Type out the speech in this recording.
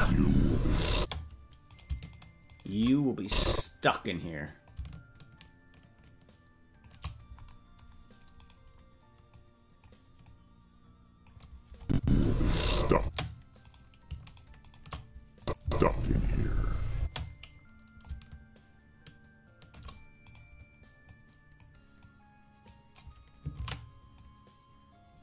You will be stuck in here. Stuck in here.